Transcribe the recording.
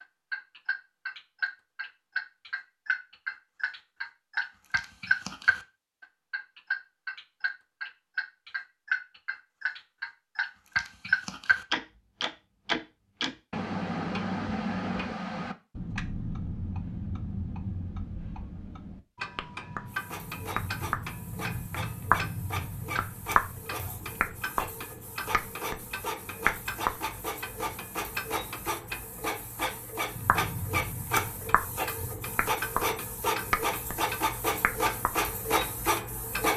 (no speech)